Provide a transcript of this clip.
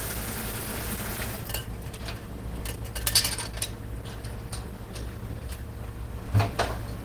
(no speech)